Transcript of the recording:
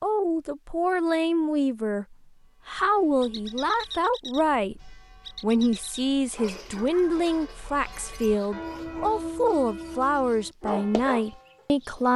Oh, the poor lame weaver! How will he laugh outright when he sees his dwindling flax field all full of flowers by night?